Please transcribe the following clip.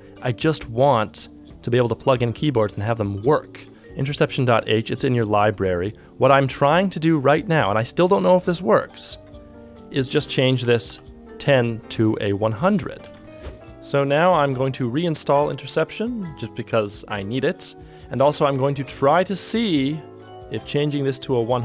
I just want to be able to plug in keyboards and have them work. Interception.h, it's in your library. What I'm trying to do right now, and I still don't know if this works, is just change this 10 to a 100. So now I'm going to reinstall Interception, just because I need it. And also I'm going to try to see if changing this to a 100